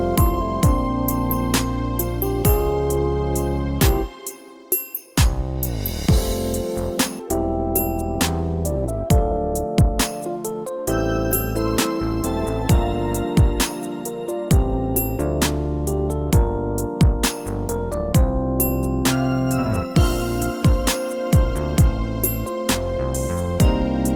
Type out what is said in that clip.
(no speech)